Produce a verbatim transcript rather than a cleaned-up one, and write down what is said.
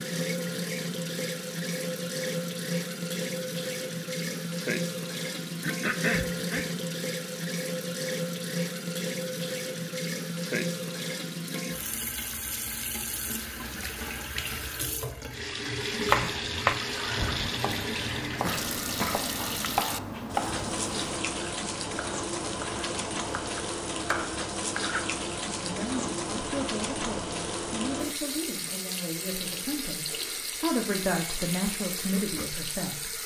How to bring back the natural timidity of her sex.